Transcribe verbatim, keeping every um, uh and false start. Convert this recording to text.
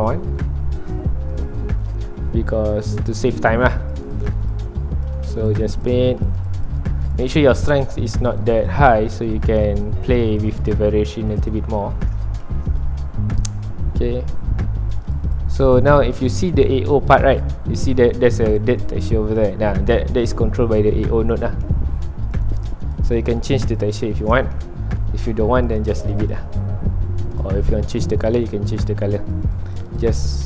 on because to save time lah. So just paint. Make sure your strength is not that high so you can play with the variation a little bit more. Okay. So now if you see the A O part, right, you see that there's a dead texture over there. Now that, that is controlled by the A O node lah. So you can change the texture if you want. If you don't want, then just leave it lah. Or if you want to change the color, you can change the color. Just